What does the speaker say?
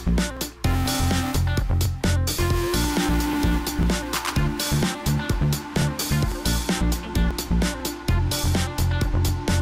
(no speech)